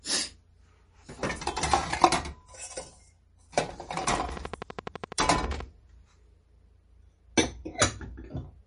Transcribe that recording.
(no speech)